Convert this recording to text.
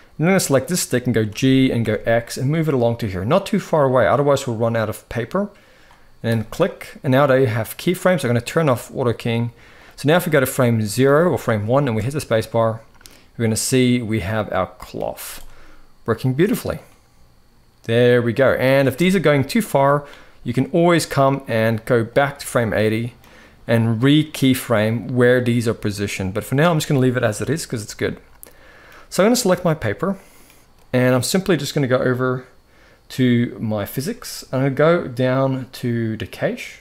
I'm going to select this stick and go G and go X and move it along to here. Not too far away, otherwise we'll run out of paper. And click, and now they have keyframes. So I'm going to turn off auto keying. So now if we go to frame 0 or frame 1 and we hit the spacebar, we're going to see we have our cloth working beautifully. There we go. And if these are going too far, you can always come and go back to frame 80 and re-keyframe where these are positioned. But for now, I'm just going to leave it as it is because it's good. So I'm going to select my paper, and I'm simply just going to go over to my physics. I'm going to go down to the cache,